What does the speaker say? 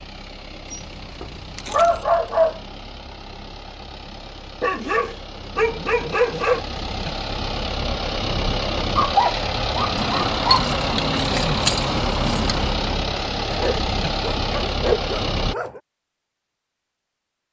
(no speech)